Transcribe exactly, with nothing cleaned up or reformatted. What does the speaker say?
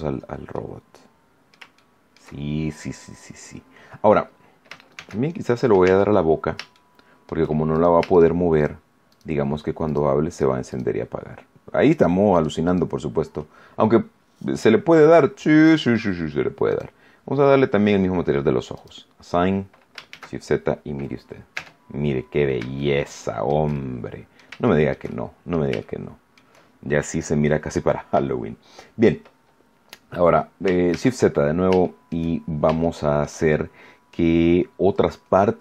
al, al robot. Sí, sí, sí, sí, sí. Ahora, también quizás se lo voy a dar a la boca, porque como no la va a poder mover, digamos que cuando hable se va a encender y apagar. Ahí estamos alucinando, por supuesto. Aunque se le puede dar, sí, sí, sí, sí, se le puede dar. Vamos a darle también el mismo material de los ojos. Assign, Shift Z y mire usted. Mire qué belleza, hombre. No me diga que no, no me diga que no. Ya sí se mira casi para Halloween. Bien, ahora eh, Shift Z de nuevo y vamos a hacer que otras partes